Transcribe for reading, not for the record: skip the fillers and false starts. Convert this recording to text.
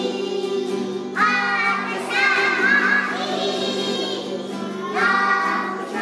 (no speech)